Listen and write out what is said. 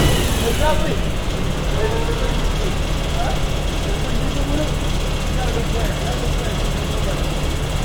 (no speech)